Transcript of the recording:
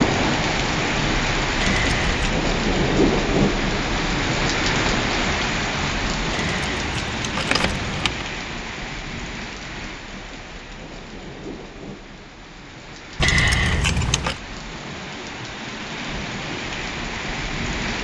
(no speech)